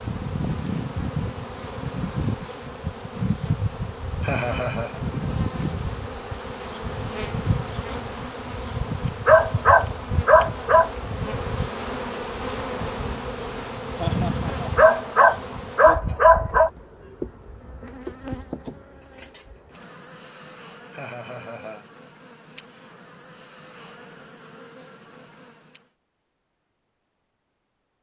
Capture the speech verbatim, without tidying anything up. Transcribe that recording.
(no speech)